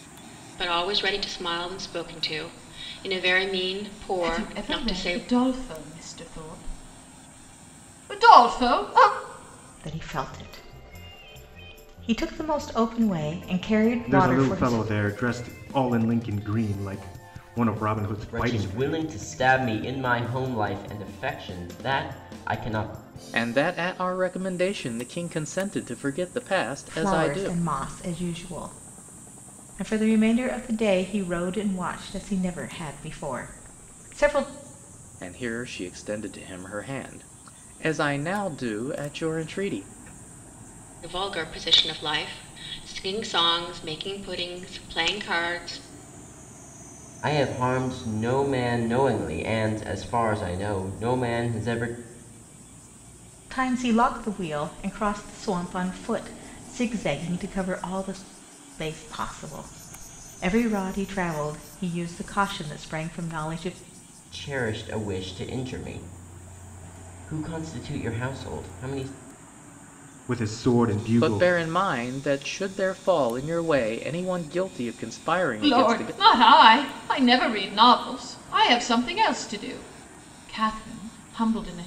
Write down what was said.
but always ready to smile when spoken to, in a very mean, poor, not to say Rodolfo, Mr. Thorpe. Rodolfo? Oh! But he felt it. He took the most open way and carried water for his... There's a little fellow there dressed all in Lincoln green, like one of Robin Hood's fighting men. Willing to stab me in my home life and affection, that I cannot... And that at our recommendation the king consented to forget the past, as I do. Flowers and moss, as usual. And for the remainder of the day he rode and watched as he never had before. And here she extended to him her hand, as I now do at your entreaty. The vulgar position of life, singing songs, making puddings, playing cards. I have harmed no man knowingly, and, as far as I know, no man has ever... Times he locked the wheel and crossed the swamp on foot, zigzagging to cover all the space possible. Every rod he traveled, he used the caution that sprang from knowledge of... Cherished a wish to injure me. Who constitute your household? How many... With his sword and bugle. But bear in mind that should there fall in your way anyone guilty of conspiring Lord, against the... Not I! I never read novels. I have something else to do. Catherine, humbled in a